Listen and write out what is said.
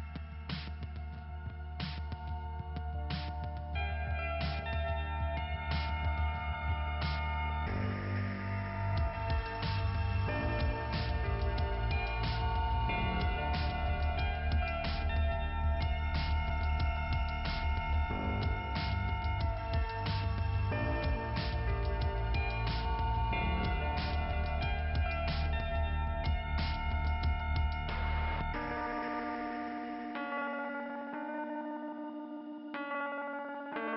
(no speech)